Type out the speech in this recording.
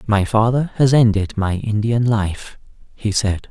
"My father has ended my Indian life," he said.